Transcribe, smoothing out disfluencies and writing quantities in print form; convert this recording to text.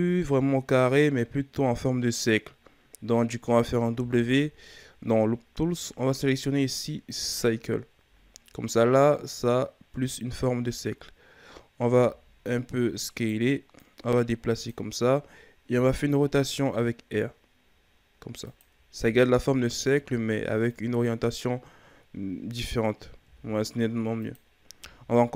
plus vraiment carré, mais plutôt en forme de cercle. Donc du coup on va faire un W. Dans Loop Tools, on va sélectionner ici Cycle. Comme ça là, ça plus une forme de cercle. On va un peu scaler, on va déplacer comme ça. Et on va faire une rotation avec R. Comme ça. Ça garde la forme de cercle, mais avec une orientation différente. Ouais, c'est nettement mieux. On va